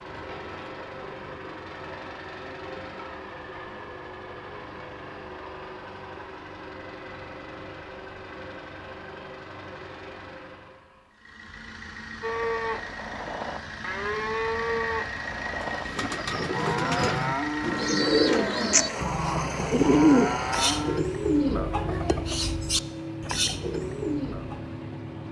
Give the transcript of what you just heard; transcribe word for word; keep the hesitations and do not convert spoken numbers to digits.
(no speech)